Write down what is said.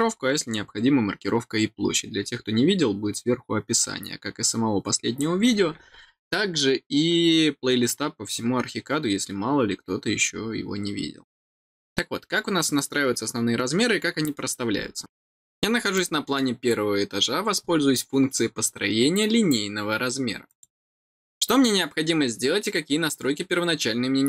маркировку, а если необходимо, маркировка и площадь. Для тех, кто не видел, будет сверху описание, как и самого последнего видео, также и плейлиста по всему Архикаду, если мало ли кто-то еще его не видел. Так вот, как у нас настраиваются основные размеры и как они проставляются? Я нахожусь на плане первого этажа, воспользуюсь функцией построения линейного размера. Что мне необходимо сделать и какие настройки первоначальные мне